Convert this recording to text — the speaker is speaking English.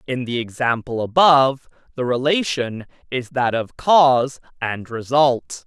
In the example above, the relation is that of cause and result.